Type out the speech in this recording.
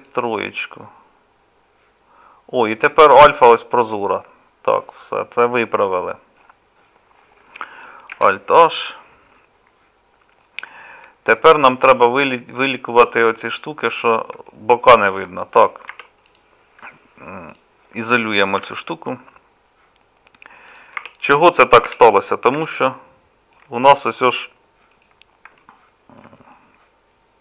троєчку. О, і тепер альфа ось прозора. Так, все, це виправили. Alt-H. Тепер нам треба вилікувати оці штуки, що бока не видно. Так. Ізолюємо цю штуку. Чого це так сталося? Тому що у нас ось